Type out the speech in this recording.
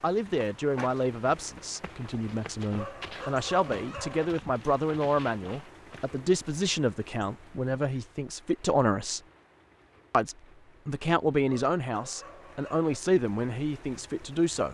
I lived there during my leave of absence, continued Maximilian, and I shall be, together with my brother-in-law Emmanuel, at the disposition of the Count whenever he thinks fit to honour us. Besides, the Count will be in his own house, and only see them when he thinks fit to do so.